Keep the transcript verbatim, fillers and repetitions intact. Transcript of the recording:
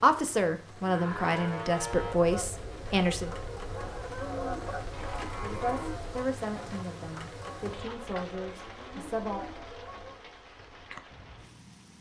"Officer!" one of them cried in a desperate voice. Anderson. In the bus, there were seventeen of them, fifteen soldiers, a subaltern.